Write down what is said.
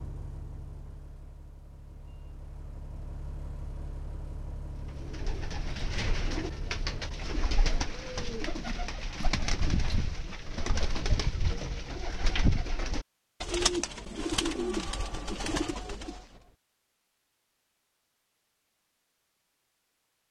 (no speech)